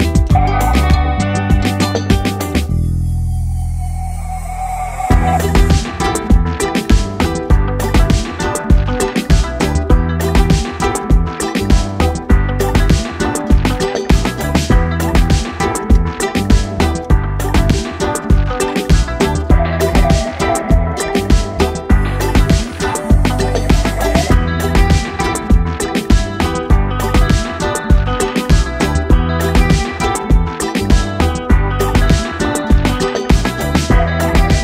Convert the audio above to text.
(no speech)